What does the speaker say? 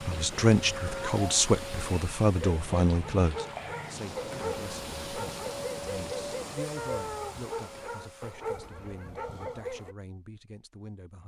I was drenched with cold sweat before the further door finally closed. The overlight looked up as a fresh gust of wind with a dash of rain beat against the window behind.